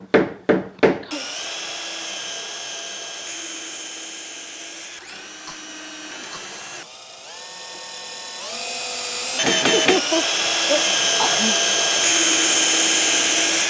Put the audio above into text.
(no speech)